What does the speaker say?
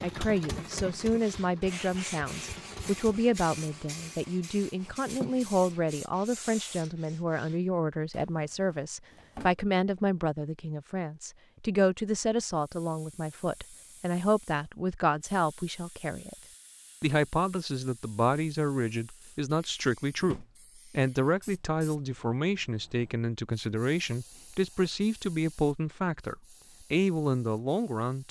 I pray you, so soon as my big drum sounds, which will be about midday, that you do incontinently hold ready all the French gentlemen who are under your orders at my service, by command of my brother the King of France, to go to the said assault along with my foot, and I hope that, with God's help, we shall carry it. The hypothesis that the bodies are rigid is not strictly true, and directly tidal deformation is taken into consideration, it is perceived to be a potent factor, able in the long run